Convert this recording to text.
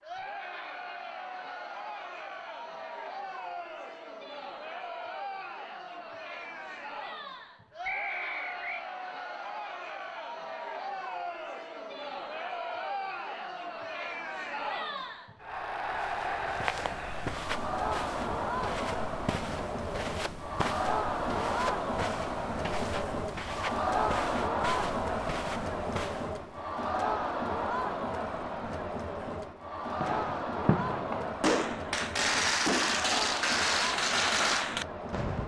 (no speech)